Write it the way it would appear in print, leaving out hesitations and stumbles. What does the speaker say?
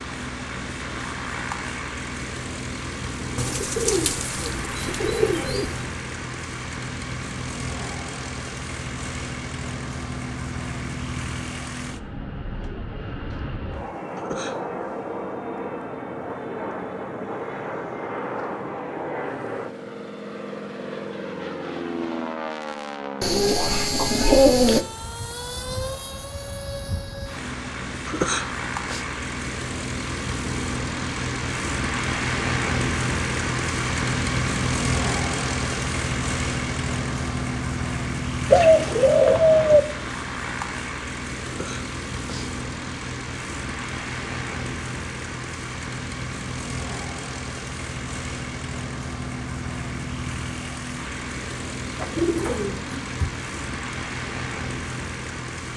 (no speech)